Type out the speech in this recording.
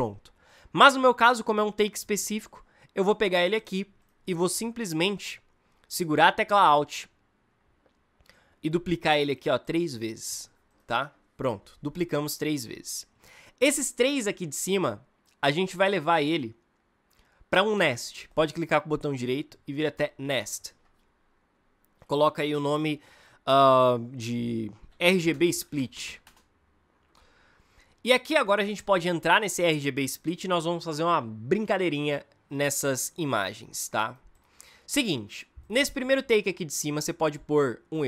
pronto. Mas no meu caso, como é um take específico, eu vou pegar ele aqui e vou simplesmente segurar a tecla Alt e duplicar ele aqui, ó, 3 vezes, tá? Pronto, duplicamos 3 vezes. Esses 3 aqui de cima, a gente vai levar ele para um nest. Pode clicar com o botão direito e vir até nest. Coloca aí o nome de RGB Split. E aqui agora a gente pode entrar nesse RGB Split e nós vamos fazer uma brincadeirinha nessas imagens, tá? Seguinte, nesse primeiro take aqui de cima você pode pôr um